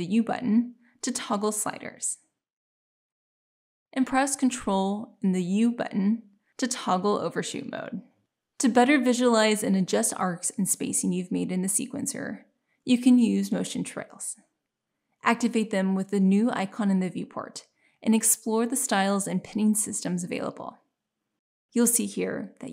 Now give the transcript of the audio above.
the U button to toggle sliders. And press Ctrl and the U button to toggle overshoot mode. To better visualize and adjust arcs and spacing you've made in the sequencer, you can use motion trails. Activate them with the new icon in the viewport and explore the styles and pinning systems available. You'll see here that